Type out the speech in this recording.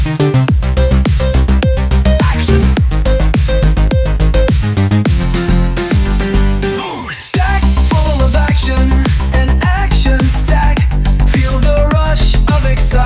(no speech)